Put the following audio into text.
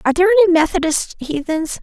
Are there any Methodist heathens?